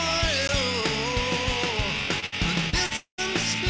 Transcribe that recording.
(no speech)